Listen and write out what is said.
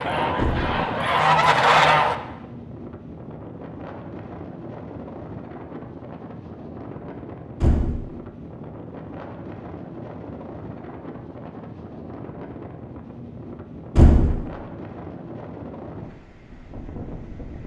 (no speech)